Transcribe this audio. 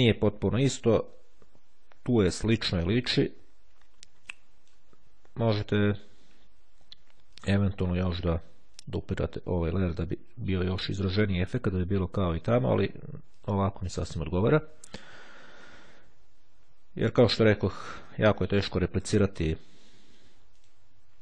nije potpuno isto, tu je slično i liči. Možete eventualno još da dupirate ovaj layer da bi bio još izraženiji efekt, da bi bilo kao i tamo, ali ovako mi sasvim odgovara. Jer kao što rekoh, jako je teško replicirati